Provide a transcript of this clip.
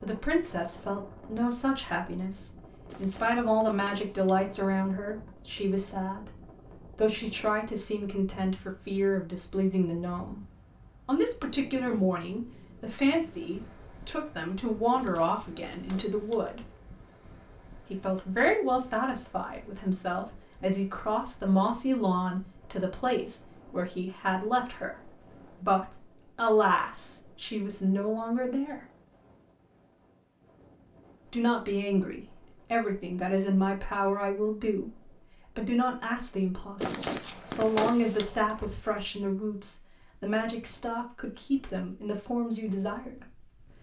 But the princess felt no such happiness. In spite of all the magic delights around her, she was sad, though she tried to seem content for fear of displeasing the gnome. On this particular morning the fancy took them to wander off again into the wood. He felt very well satisfied with himself as he crossed the mossy lawn to the place where he had left her, but alas! she was no longer there. "Do not be angry. Everything that is in my power I will do, but do not ask the impossible. So long as the sap was fresh in the roots, the magic stuff could keep them in the forms you desired.